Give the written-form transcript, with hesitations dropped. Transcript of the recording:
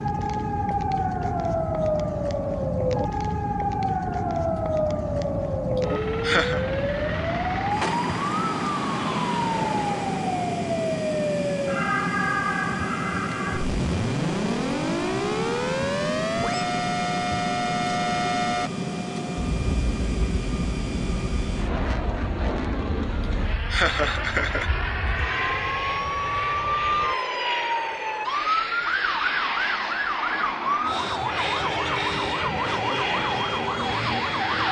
(no speech)